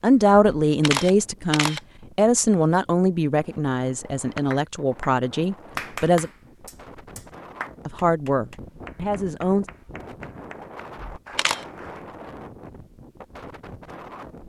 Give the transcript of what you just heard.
Undoubtedly, in the days to come, Edison will not only be recognized as an intellectual prodigy, but as of hard work. He has his own